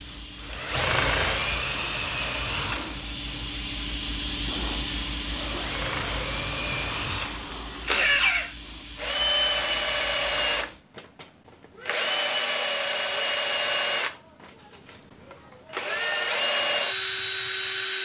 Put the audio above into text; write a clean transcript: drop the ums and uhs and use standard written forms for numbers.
(no speech)